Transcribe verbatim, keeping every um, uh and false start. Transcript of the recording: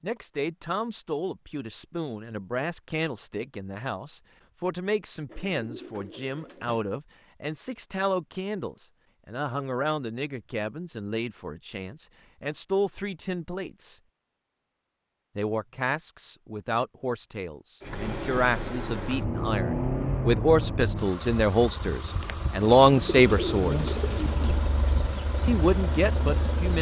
Next day Tom stole a pewter spoon and a brass candlestick in the house for to make some pens for Jim out of, and six tallow candles. And I hung around the nigger cabins and laid for a chance, and stole three tin plates. They wore casques without horsetails, and cuirasses of beaten iron, with horse pistols in their holsters, and long saber swords. He wouldn't get but a few minutes.